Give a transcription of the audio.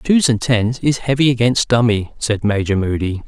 2s and 10s is heavy against dummy, said Major Moody.